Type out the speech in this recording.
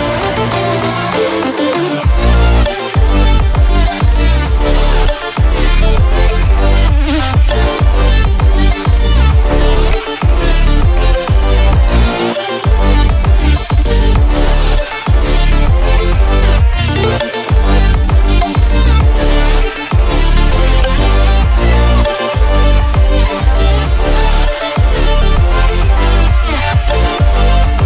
(no speech)